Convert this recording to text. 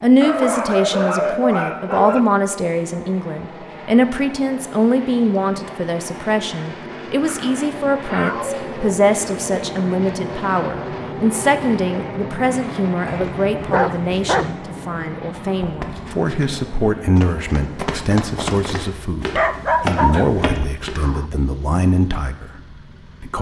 A new visitation was appointed of all the monasteries in England, and a pretense only being wanted for their suppression, it was easy for a prince, possessed of such unlimited power, and seconding the present humor of a great part of the nation, to find or feign one. For his support and nourishment, extensive sources of food, even more widely extended than the lion and tiger,